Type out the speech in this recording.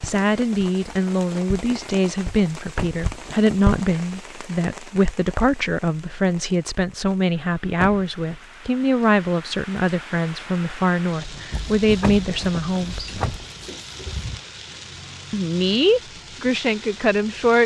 Sad indeed and lonely would these days have been for Peter, had it not been that with the departure of the friends he had spent so many happy hours with, came the arrival of certain other friends from the far north, where they had made their summer homes. Me? Grushenka cut him short.